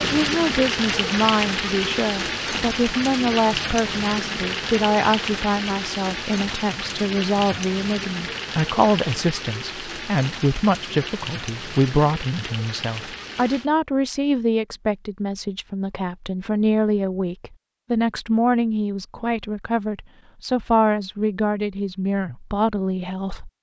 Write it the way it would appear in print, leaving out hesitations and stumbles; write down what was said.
It was no business of mine, to be sure, but with none the less pertinacity did I occupy myself in attempts to resolve the enigma. I called assistance, and with much difficulty we brought him to himself. I did not receive the expected message from the captain for nearly a week. The next morning he was quite recovered, so far as regarded his mere bodily health.